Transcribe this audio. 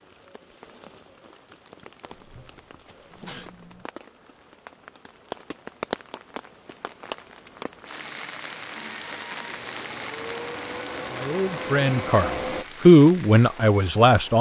My old friend Carl, who, when I was last